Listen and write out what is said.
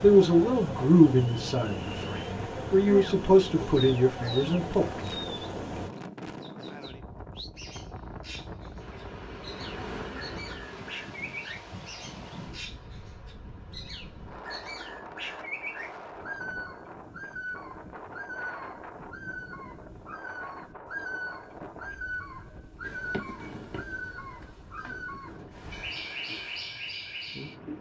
There was a little groove in the side of the frame where you were supposed to put in your fingers and pull it.